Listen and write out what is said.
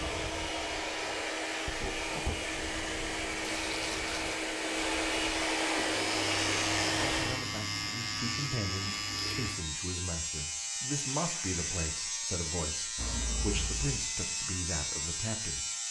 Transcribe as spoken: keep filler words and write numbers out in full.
Two companions hastened to his master. "This must be the place," said a voice, which the prince took to be that of the captain.